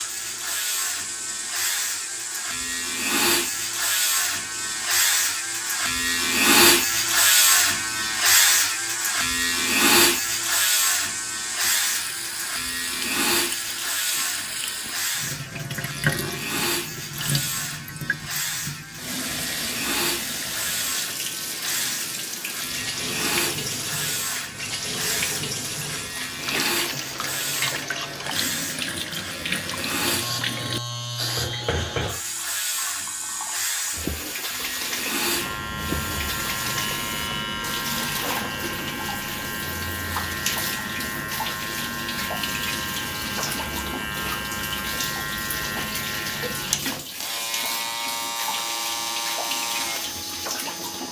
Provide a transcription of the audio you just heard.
(no speech)